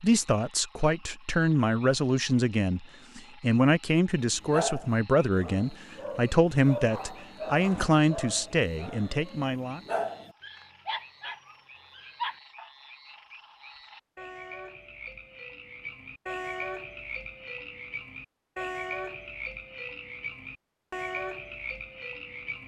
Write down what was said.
These thoughts quite turned my resolutions again, and when I came to discourse with my brother again, I told him that I inclined to stay and take my lot.